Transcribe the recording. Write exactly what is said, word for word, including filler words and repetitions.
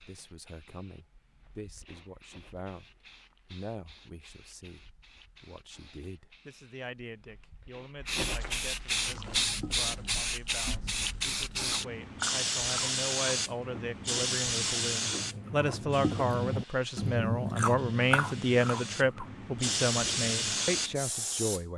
This was her coming. This is what she found. Now we shall see what she did. This is the idea, Dick. You'll admit that I can get to the business brought upon the balance equal to his weight. I shall have in no way alter the equilibrium of the balloon. Let us fill our car with a precious mineral, and what remains at the end of the trip will be so much made. Great shout of joy